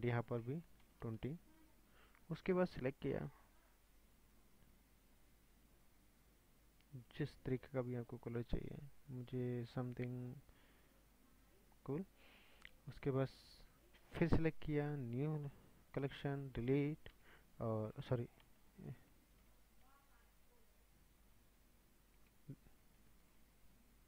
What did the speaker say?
यहाँ पर भी 20। उसके बाद सिलेक्ट किया, जिस तरीके का भी आपको कलर चाहिए, मुझे समथिंग कूल। उसके बाद फिर सिलेक्ट किया, न्यू कलेक्शन, डिलीट, और सॉरी